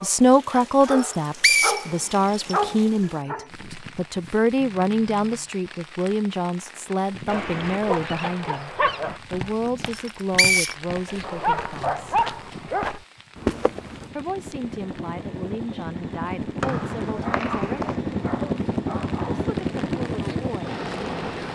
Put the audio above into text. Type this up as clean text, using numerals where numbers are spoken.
The snow crackled and snapped, the stars were keen and bright, but to Birdie running down the street with William John's sled thumping merrily behind him, the world was aglow with rosy hope and promise. Her voice seemed to imply that William John had died several times already.